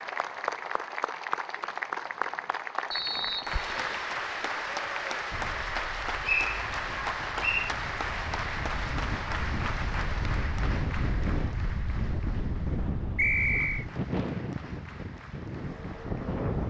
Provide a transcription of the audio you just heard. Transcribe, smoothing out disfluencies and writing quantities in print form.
(no speech)